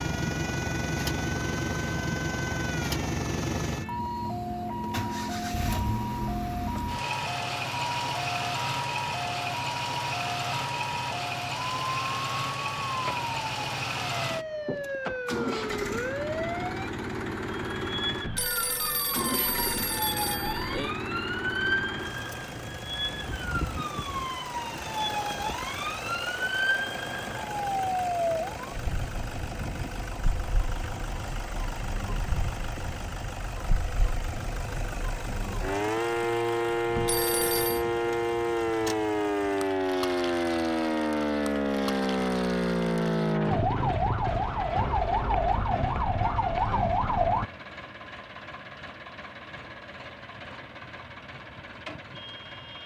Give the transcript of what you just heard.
(no speech)